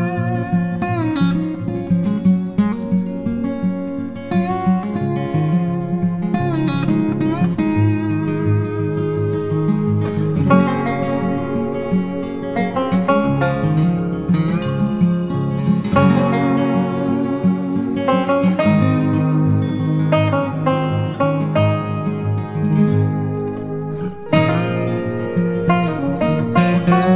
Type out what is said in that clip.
(no speech)